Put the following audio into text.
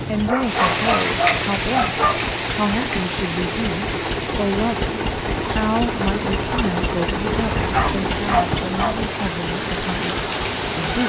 And they have heard how blessed, how happy should we be, O lovers, how might we triumph over the devil, and have the mighty heaven upon us. And this